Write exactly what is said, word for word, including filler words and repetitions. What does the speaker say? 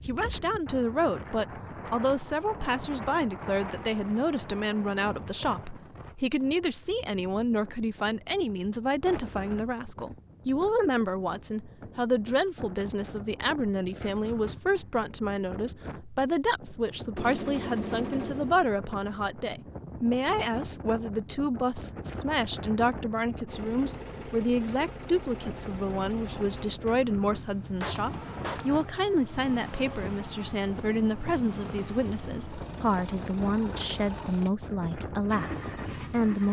He rushed down to the road, but although several passers-by declared that they had noticed a man run out of the shop, he could neither see anyone nor could he find any means of identifying the rascal. You will remember, Watson, how the dreadful business of the Abernethy family was first brought to my notice by the depth which the parsley had sunk into the butter upon a hot day. May I ask whether the two busts smashed in Doctor Barnicot's rooms were the exact duplicates of the one which was destroyed in Morse Hudson's shop? You will kindly sign that paper, Mister Sandford, in the presence of these witnesses. Heart is the one which sheds the most light, alas, and the most